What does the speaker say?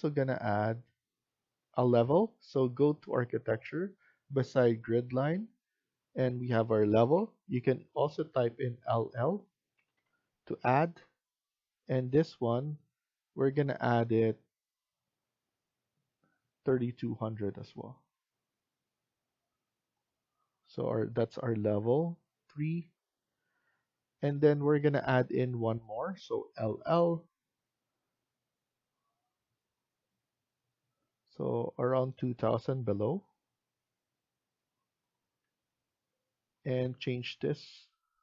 also gonna add a level. So go to architecture, beside grid line, and we have our level. You can also type in LL to add, and this one we're gonna add it 3200 as well. So that's our level 3, and then we're gonna add in one more, so LL, so around 2000 below, and change this